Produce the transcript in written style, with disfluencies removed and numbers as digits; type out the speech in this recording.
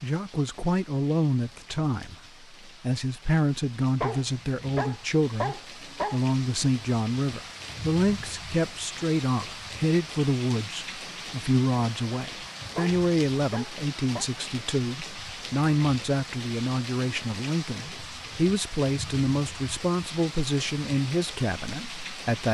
Jacques was quite alone at the time, as his parents had gone to visit their older children along the St. John River. The lynx kept straight on, headed for the woods a few rods away. January 11, 1862, 9 months after the inauguration of Lincoln, he was placed in the most responsible position in his cabinet at that